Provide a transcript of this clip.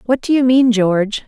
What do you mean, George?